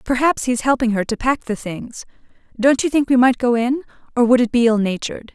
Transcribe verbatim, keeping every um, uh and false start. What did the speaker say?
Perhaps he's helping her to pack the things. Don't you think we might go in, or would it be ill-natured?